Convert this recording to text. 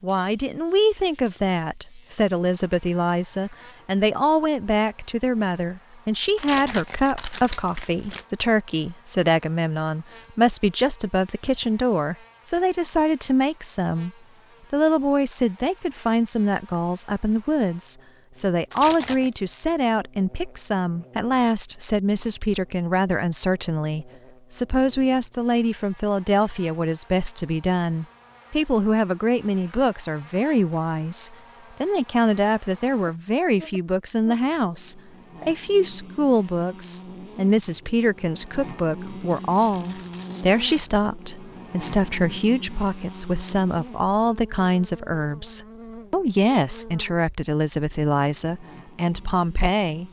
"Why didn't we think of that?" said Elizabeth Eliza, and they all went back to their mother, and she had her cup of coffee. "The turkey," said Agamemnon, "must be just above the kitchen door." So they decided to make some. The little boy said they could find some nutgalls up in the woods, so they all agreed to set out and pick some. At last said Mrs. Peterkin, rather uncertainly, "Suppose we ask the lady from Philadelphia what is best to be done. People who have a great many books are very wise." Then they counted up that there were very few books in the house. A few school books and Mrs. Peterkin's cookbook were all. There she stopped and stuffed her huge pockets with some of all the kinds of herbs. "Oh yes," interrupted Elizabeth Eliza, "and Pompeii."